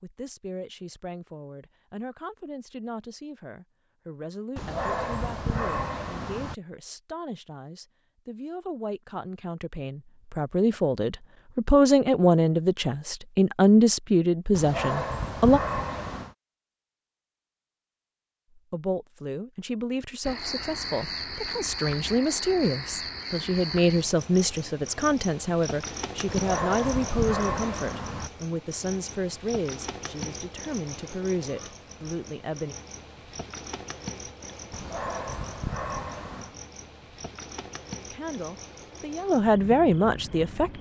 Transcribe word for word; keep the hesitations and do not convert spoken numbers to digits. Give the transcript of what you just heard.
With this spirit she sprang forward, and her confidence did not deceive her. Her resolute effort threw back the wool, and gave to her astonished eyes the view of a white cotton counterpane, properly folded, reposing at one end of the chest, in undisputed possession. A bolt flew, and she believed herself successful. But how strangely mysterious! Till she had made herself mistress of its contents, however, she could have neither repose nor comfort, and with the sun's first rays she was determined to peruse it. Absolutely ebony. Candle, the yellow had very much the effect